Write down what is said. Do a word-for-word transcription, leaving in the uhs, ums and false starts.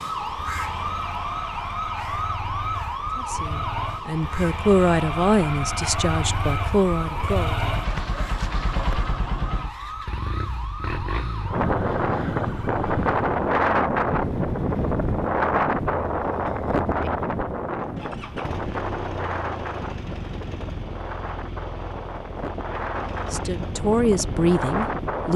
And perchloride of iron is discharged by chloride of gold. Stertorious breathing